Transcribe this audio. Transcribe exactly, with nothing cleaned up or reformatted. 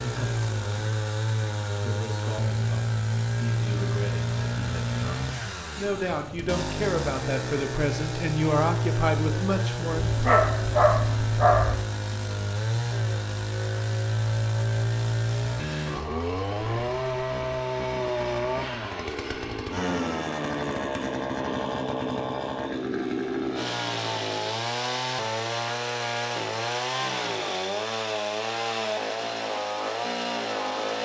With this song uh, deeply regretting that he had come. No doubt you don't care about that for the present, and you are occupied with much more important.